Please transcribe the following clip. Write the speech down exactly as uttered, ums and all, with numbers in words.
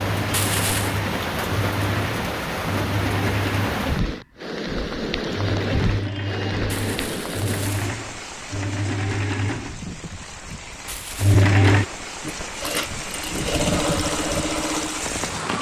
(no speech)